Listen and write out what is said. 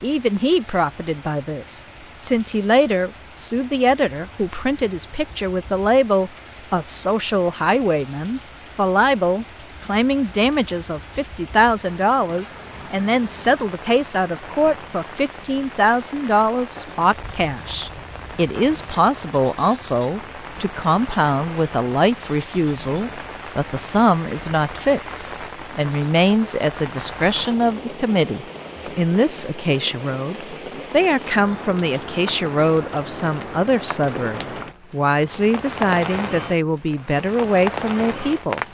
Even he profited by this, since he later sued the editor who printed his picture with the label "A Social Highwayman" for libel, claiming damages of $50,000, and then settled the case out of court for $15,000 spot cash. It is possible also to compound with a life refusal, but the sum is not fixed and remains at the discretion of the committee. In this Acacia Road, they are come from the Acacia Road of some other suburb, wisely deciding that they will be better away from their people.